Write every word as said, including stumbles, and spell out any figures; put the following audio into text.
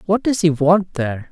What does he want there?